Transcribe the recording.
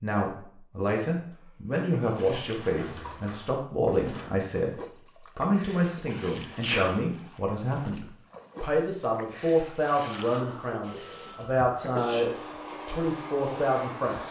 Now, Eliza, when you have washed your face and stopped bawling, I said, come into my sitting room and tell me what has happened. Paid the sum of 4,000 Roman crowns, about 24,000 francs.